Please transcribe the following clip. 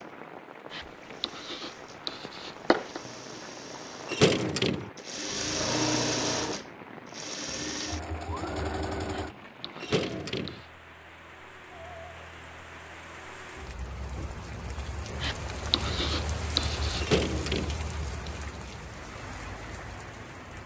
(no speech)